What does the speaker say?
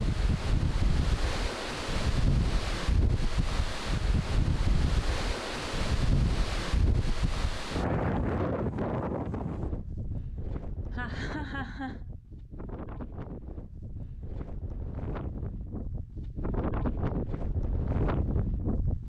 (no speech)